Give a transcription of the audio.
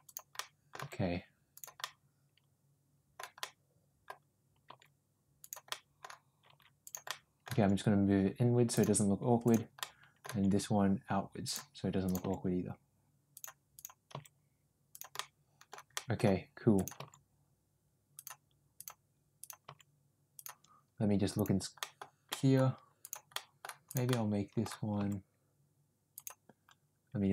Okay. Okay, I'm just going to move it inwards so it doesn't look awkward, and this one outwards so it doesn't look awkward either. Okay, cool. Let me just look in here. Maybe I'll make this one.